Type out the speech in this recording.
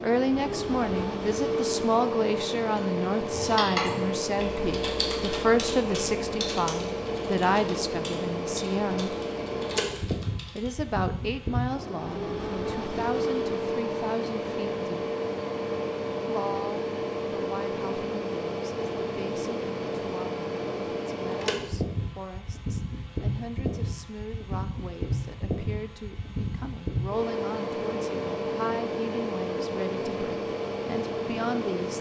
Early next morning, visit the small glacier on the north side of Merced Peak, the first of the 65 that I discovered in the Sierra. It is about 8 miles long and from 2,000 to 3,000 feet deep. Long, the wide Halfmoon Hills is the base of Lake Tuaran, its meadows, forests, and hundreds of smooth rock waves that appeared to be rolling on towards you like high heaving waves ready to break. And beyond these,